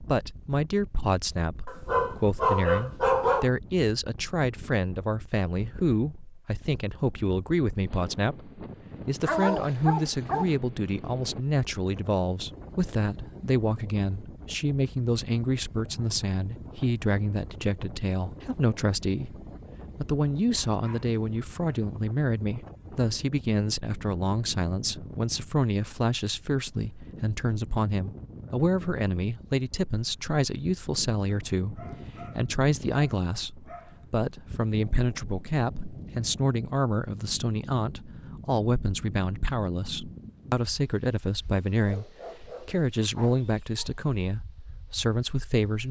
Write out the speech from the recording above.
"But, my dear Podsnap," quoth Aneurin, "there is a tried friend of our family who, I think and hope you will agree with me, Podsnap, is the friend on whom this agreeable duty almost naturally devolves." With that they walk again, she making those angry spurts in the sand, he dragging that dejected tail. "Have no trustee but the one you saw on the day when you fraudulently married me." Thus he begins after a long silence, when Sophronia flashes fiercely and turns upon him. Aware of her enemy, Lady Tippins tries a youthful sally or two, and tries the eyeglass; but from the impenetrable cap and snorting armor of the stony aunt, all weapons rebound powerless. Out of sacred edifice by Veneering, carriages rolling back to Staconia, servants with favors